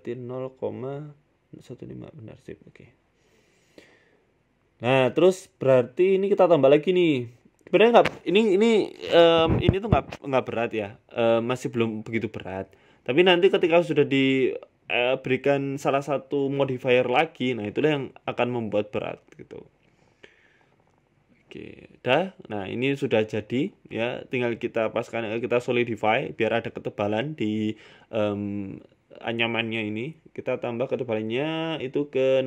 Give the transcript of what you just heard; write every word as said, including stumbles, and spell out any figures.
nol koma satu lima benar sip. Oke. Nah, terus berarti ini kita tambah lagi nih. Sebenarnya nggak ini ini um, ini tuh nggak nggak berat ya. Um, masih belum begitu berat. Tapi nanti ketika sudah diberikan uh, salah satu modifier lagi, nah itulah yang akan membuat berat gitu. Oke, dah. Nah, ini sudah jadi ya, tinggal kita paskan, kita solidify biar ada ketebalan di um, anyamannya ini. Kita tambah ketebalannya itu ke